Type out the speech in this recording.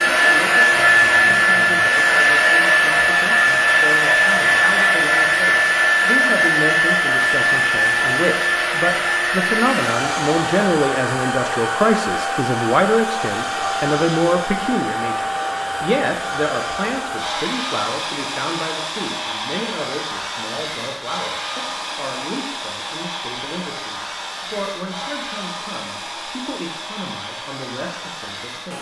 These have been mentioned in discussing chance and risk, but the phenomenon, known generally as an industrial crisis, is of wider extent and of a more peculiar nature. Yet, there are plants with pretty flowers to be found by the sea, and many others with small, dull flowers. Such are loose points in the state of industry. For when hard times come, people economize on the less essential things.